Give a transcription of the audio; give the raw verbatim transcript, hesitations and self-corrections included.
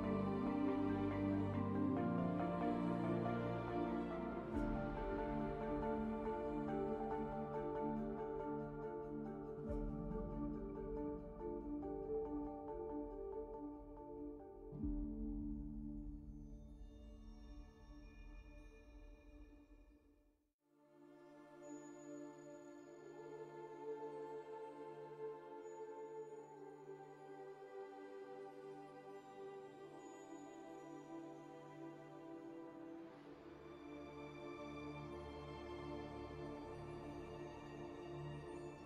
(no speech)